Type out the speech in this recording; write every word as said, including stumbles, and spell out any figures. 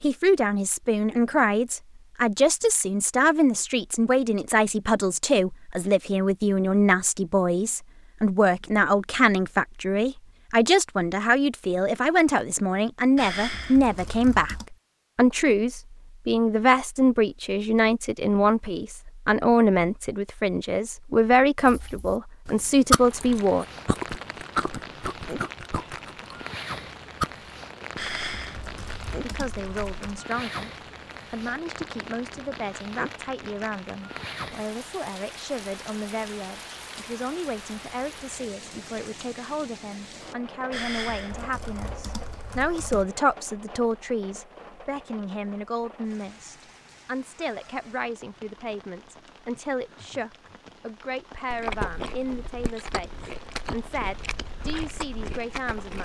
He threw down his spoon and cried, "I'd just as soon starve in the streets and wade in its icy puddles too, as live here with you and your nasty boys, and work in that old canning factory. I just wonder how you'd feel if I went out this morning and never, never came back." Untruths, being the vest and breeches united in one piece and ornamented with fringes, were very comfortable and suitable to be worn. Because they were older and stronger, and managed to keep most of the bedding wrapped tightly around them, while little Eric shivered on the very edge. It was only waiting for Eric to see it before it would take a hold of him and carry him away into happiness. Now he saw the tops of the tall trees, beckoning him in a golden mist, and still it kept rising through the pavement, until it shook a great pair of arms in the tailor's face, and said, "Do you see these great arms of mine?